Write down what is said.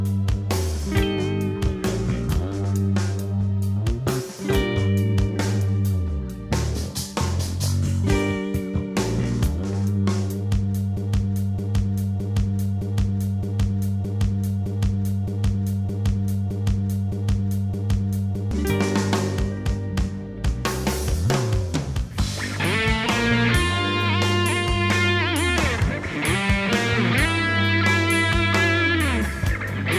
(no speech)